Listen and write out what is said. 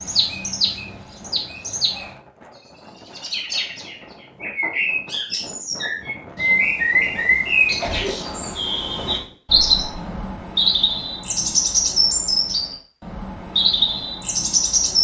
(no speech)